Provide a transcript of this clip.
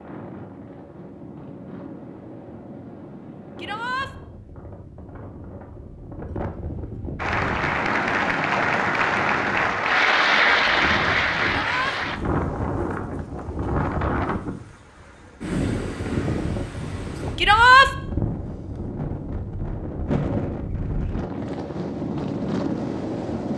Get off! Get off!